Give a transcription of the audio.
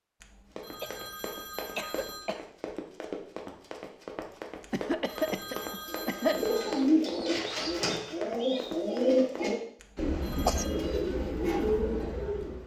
(no speech)